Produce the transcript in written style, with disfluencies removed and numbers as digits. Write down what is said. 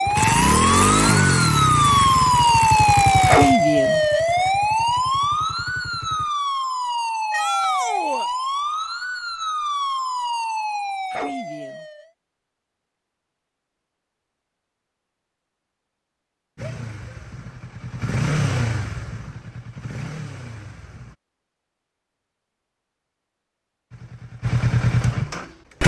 Preview. No! Preview.